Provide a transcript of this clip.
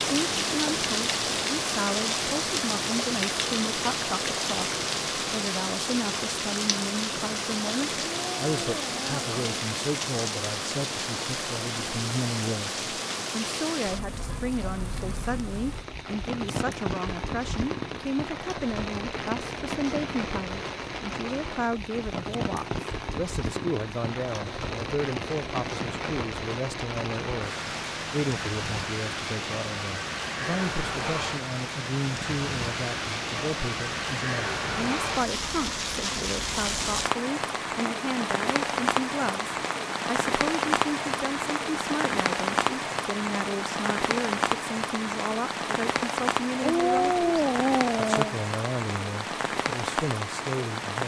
Each can on toast, eat salad, toasted muffins and ice cream with hot chocolate sauce. Ordered Allison after studying the menu card for a moment. I was about half away from so cold that I'd selfishly picked over between him and Will. I'm sorry I had to spring it on you so suddenly and give you such a wrong impression. Came with a cup in her hand, asked for some bacon powder, and Julia Cloud gave her the whole box. The rest of the school had gone down, and the 3rd and 4th officers' crews were resting on their oars, waiting for the evacuators to break water again. Johnny puts the question on a green 2 in the vacuum, the wallpaper is a knife. I must buy a trunk, said Julia Cloud thoughtfully, and a handbag and some gloves. I suppose you think you've done something smart now, don't you? Getting that old smart here and fixing things all up without consulting any of your relatives? Not circling around anymore. It was swimming slowly ahead.